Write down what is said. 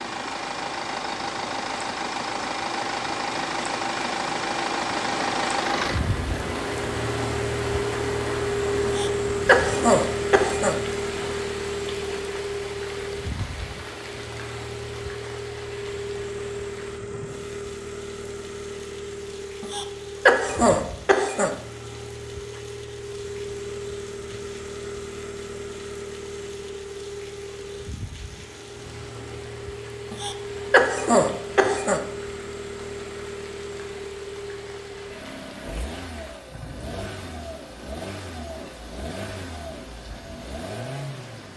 (no speech)